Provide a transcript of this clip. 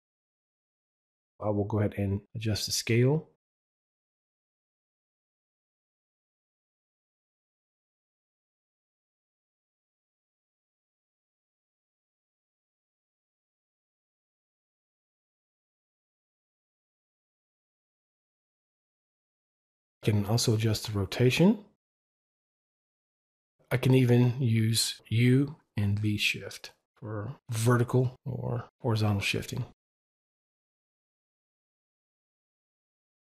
I will go ahead and adjust the scale. I can also adjust the rotation. I can even use U and V shift for vertical or horizontal shifting.